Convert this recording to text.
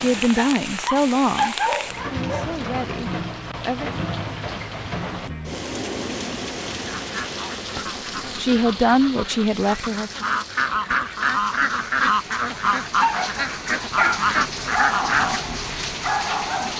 He had been dying so long. He was so ready. She had done what she had left her husband.